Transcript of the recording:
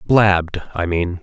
Blabbed, I mean.